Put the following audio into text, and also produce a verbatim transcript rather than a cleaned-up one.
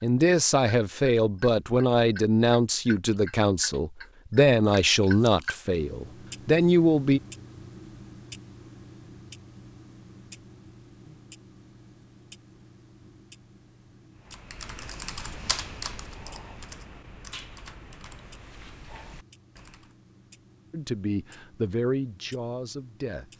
In this I have failed, but when I denounce you to the council, then I shall not fail. Then you will be... to be the very jaws of death.